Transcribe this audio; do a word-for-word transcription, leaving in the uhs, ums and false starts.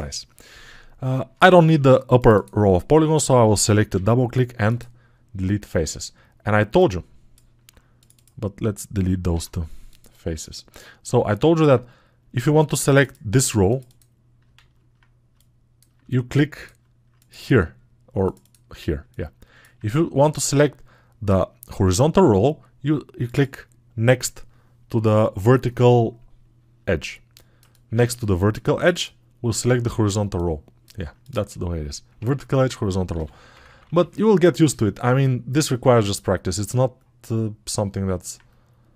Nice. Uh, I don't need the upper row of polygons, so I will select the double click and delete faces. And I told you, but let's delete those two faces. So I told you that if you want to select this row, you click here or here. Yeah. If you want to select the horizontal row, you, you click next to the vertical edge. Next to the vertical edge, we'll select the horizontal row. Yeah, that's the way it is. Vertical edge, horizontal row. But you will get used to it. I mean, this requires just practice. It's not uh, something that's